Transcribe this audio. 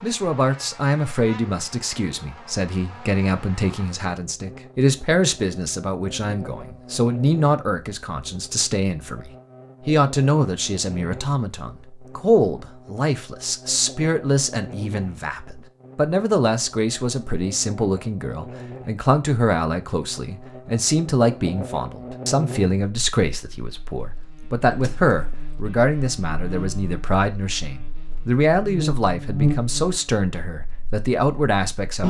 "Miss Robarts, I am afraid you must excuse me," said he, getting up and taking his hat and stick. "It is parish business about which I am going, so it need not irk his conscience to stay in for me. He ought to know that she is a mere automaton, cold, lifeless, spiritless, and even vapid." But nevertheless, Grace was a pretty, simple-looking girl, and clung to her ally closely, and seemed to like being fondled. Some feeling of disgrace that he was poor, but that with her, regarding this matter, there was neither pride nor shame. The realities of life had become so stern to her that the outward aspects of